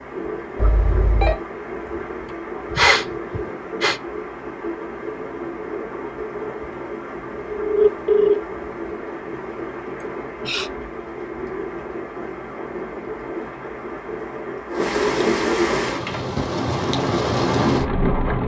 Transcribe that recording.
(no speech)